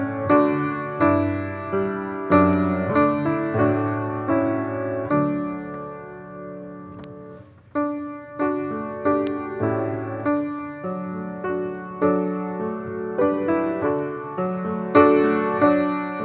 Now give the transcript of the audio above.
(no speech)